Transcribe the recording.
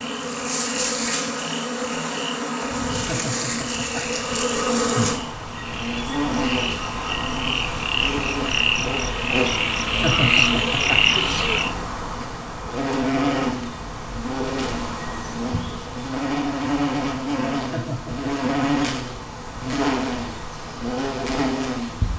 (no speech)